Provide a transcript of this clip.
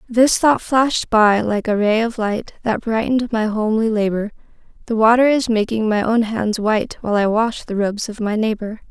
This thought flashed by like a ray of light that brightened my homely labor. The water is making my own hands white while I wash the robes of my neighbor.